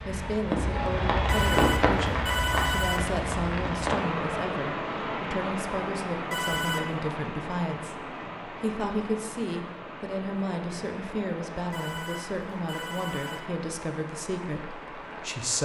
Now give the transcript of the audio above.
Miss Bayless had already recovered her composure. She now sat solemn and stern as ever, returning Sparker's look with something of indifferent defiance. He thought he could see that in her mind a certain fear was battling with a certain amount of wonder that he had discovered the secret. She